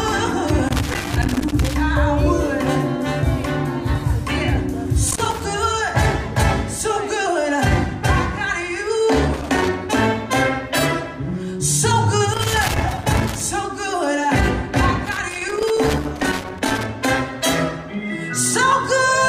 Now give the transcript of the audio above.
(no speech)